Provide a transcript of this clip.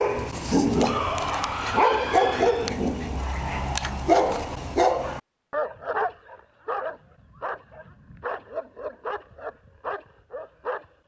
(no speech)